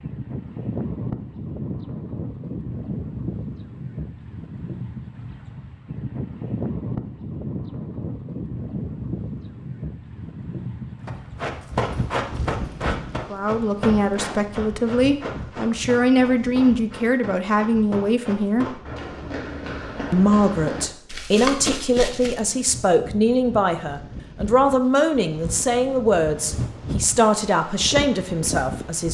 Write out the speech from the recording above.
Cloud, looking at her speculatively. I'm sure I never dreamed you cared about having me away from here. Margaret. Inarticulately as he spoke, kneeling by her, and rather moaning than saying the words, he started up, ashamed of himself, as his